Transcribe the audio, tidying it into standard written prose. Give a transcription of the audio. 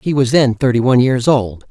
He was then 31 years old.